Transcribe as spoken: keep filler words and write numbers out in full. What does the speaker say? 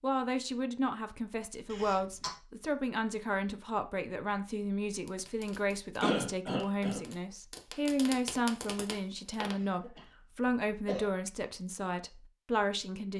while, though she would not have confessed it for worlds, the throbbing undercurrent of heartbreak that ran through the music was filling Grace with unmistakable homesickness. Hearing no sound from within, she turned the knob, flung open the door and stepped inside. Flourishing condition.